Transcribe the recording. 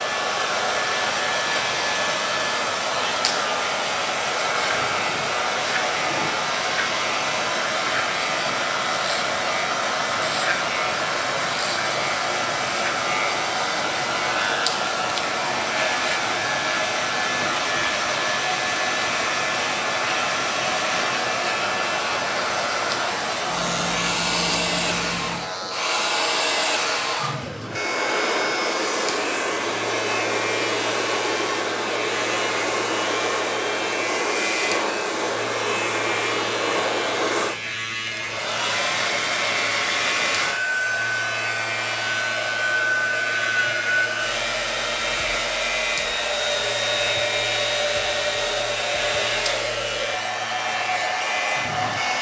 (no speech)